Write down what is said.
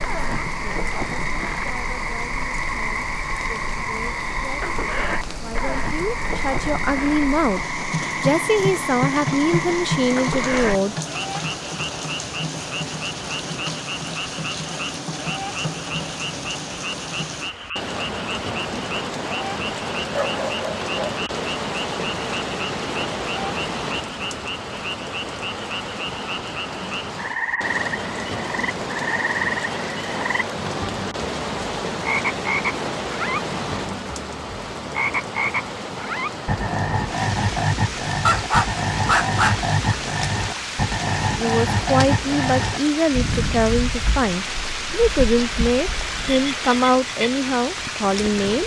Why don't you shut your ugly mouth? Jesse he saw had wheeled the machine into the road. He was quietly but eagerly preparing to fight. They couldn't make him come out anyhow, calling names.